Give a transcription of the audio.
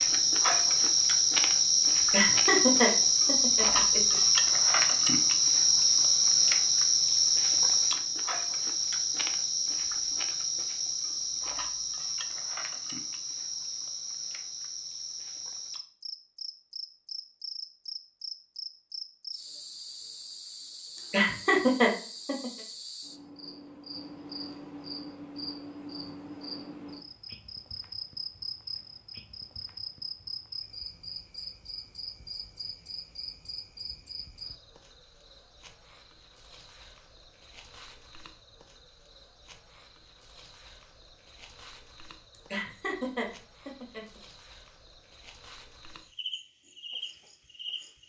(no speech)